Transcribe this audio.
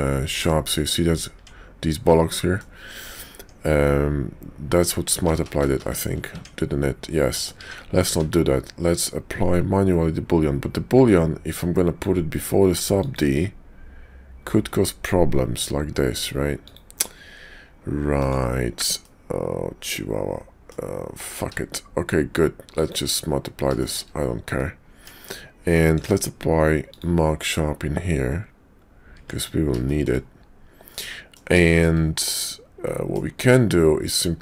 sharp. So you see that these bollocks here. That's what SmartApply did, I think, didn't it? Yes. Let's not do that. Let's apply manually the boolean. But the boolean, if I'm gonna put it before the sub D, could cause problems like this, right? Right. Oh, chihuahua. Fuck it. Okay, good. Let's just multiply this. I don't care. And let's apply mark sharp in here, because we will need it. And what we can do is simply